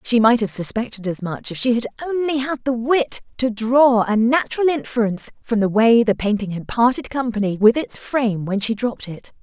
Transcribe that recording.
She might have suspected as much if she had only had the wit to draw a natural inference from the way the painting had parted company with its frame when she dropped it.